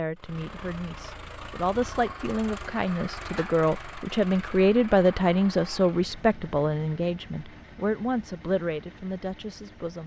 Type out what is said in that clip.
there to meet her niece, with all the slight feeling of kindness to the girl which had been created by the tidings of so respectable an engagement, were at once obliterated from the Duchess's bosom.